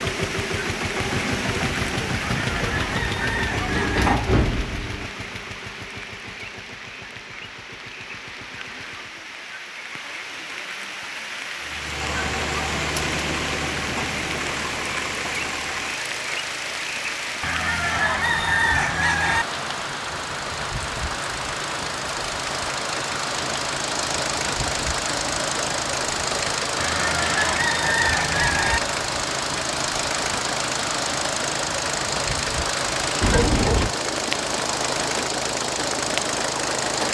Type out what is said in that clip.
(no speech)